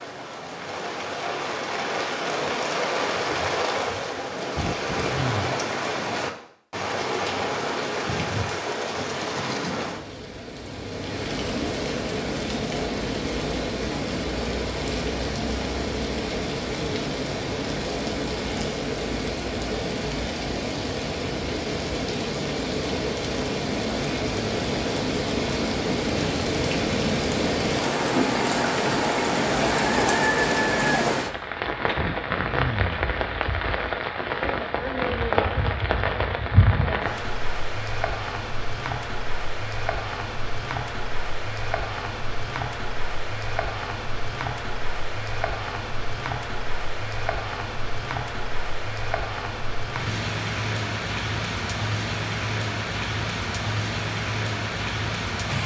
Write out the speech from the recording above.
(no speech)